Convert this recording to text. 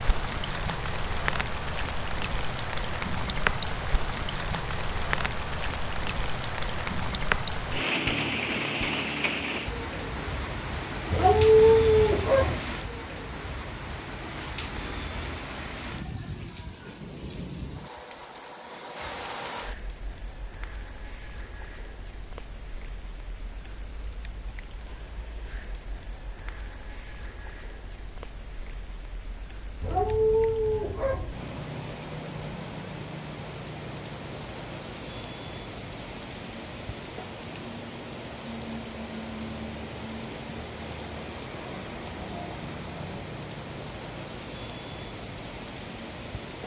(no speech)